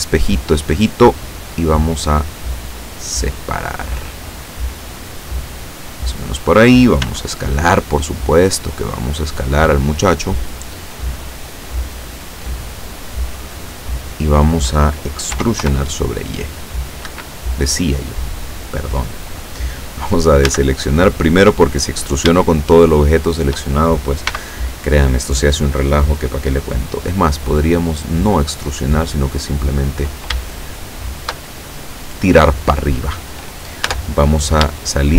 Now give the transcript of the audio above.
espejito, espejito, y vamos a separar más o menos por ahí. Vamos a escalar, por supuesto que vamos a escalar al muchacho, y vamos a extrusionar sobre Y. Decía yo, perdón. Vamos a deseleccionar primero, porque si extrusiono con todo el objeto seleccionado, pues créanme, esto se hace un relajo que para qué le cuento. Es más, podríamos no extrusionar, sino que simplemente tirar para arriba. Vamos a salir